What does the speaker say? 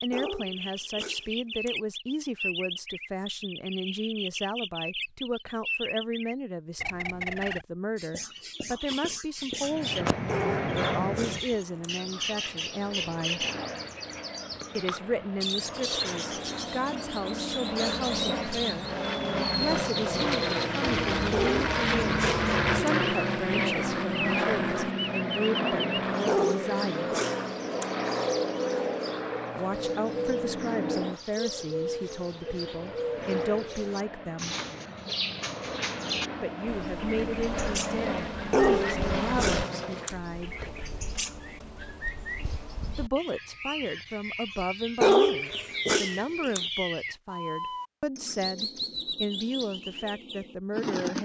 An airplane has such speed that it was easy for Woods to fashion an ingenious alibi to account for every minute of his time on the night of the murder, but there must be some holes in it. There always is in a manufactured alibi. It is written in the Scriptures, God's house shall be a house of prayer. Blessed is he that cometh in the name of the Lord. Some cut branches from the trees and laid them before the Messiah. Watch out for the scribes and the Pharisees, he told the people, and don't be like them. But you have made it into his den, thieves and robbers, he cried. The bullets fired from above and behind. The number of bullets fired, Woods said, in view of the fact that the murderer